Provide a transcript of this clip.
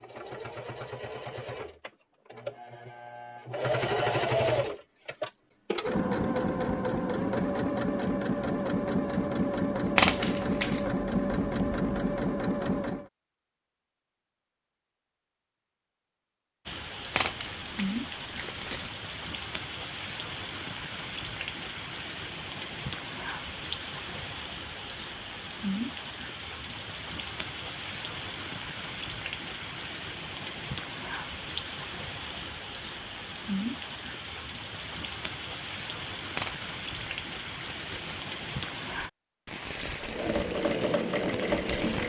(no speech)